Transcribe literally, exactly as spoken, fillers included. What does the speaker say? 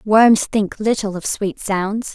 Worms think little of sweet sounds.